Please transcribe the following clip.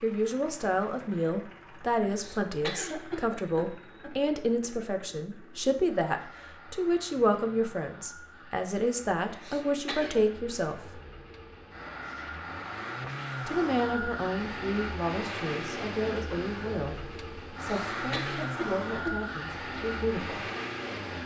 Your usual style of meal, that is, plenteous, comfortable, and in its perfection, should be that to which you welcome your friends, as it is that of which you partake yourself. To the man of her own free, lawless choice, a girl is always royal. Subsequent and subordinate passions is beautiful.